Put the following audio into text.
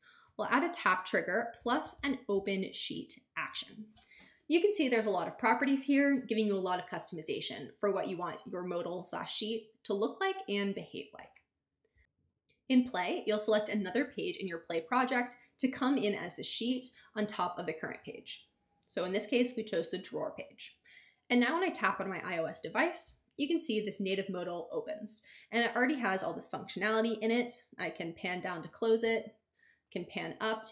We'll add a tap trigger plus an open sheet action. You can see there's a lot of properties here, giving you a lot of customization for what you want your modal/sheet to look like and behave like. In Play, you'll select another page in your Play project to come in as the sheet on top of the current page. So in this case, we chose the drawer page. And now when I tap on my iOS device, you can see this native modal opens, and it already has all this functionality in it. I can pan down to close it, can pan up